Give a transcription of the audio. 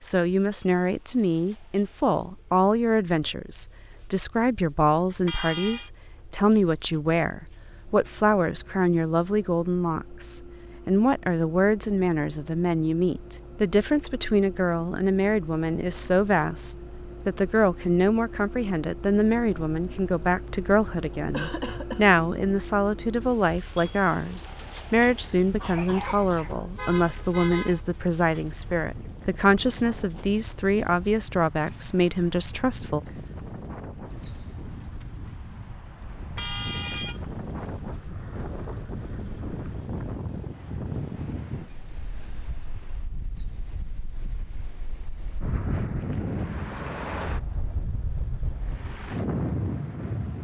So you must narrate to me in full all your adventures. Describe your balls and parties. Tell me what you wear, what flowers crown your lovely golden locks, and what are the words and manners of the men you meet. The difference between a girl and a married woman is so vast that the girl can no more comprehend it than the married woman can go back to girlhood again. Now, in the solitude of a life like ours, marriage soon becomes intolerable unless the woman is the presiding spirit. The consciousness of these 3 obvious drawbacks made him distrustful.